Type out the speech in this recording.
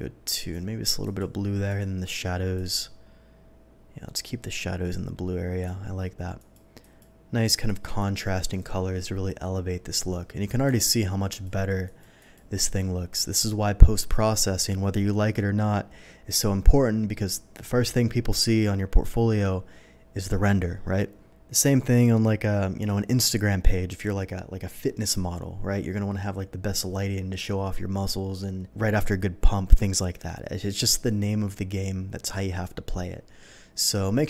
Good too, and maybe just a little bit of blue there in the shadows. Yeah, let's keep the shadows in the blue area. I like that. Nice kind of contrasting colors to really elevate this look. And you can already see how much better this thing looks. This is why post-processing, whether you like it or not, is so important, because the first thing people see on your portfolio is the render, right? The same thing on like a, you know, an Instagram page. If you're like a fitness model, right? You're gonna want to have like the best lighting to show off your muscles, and right after a good pump, things like that. It's just the name of the game. That's how you have to play it. So make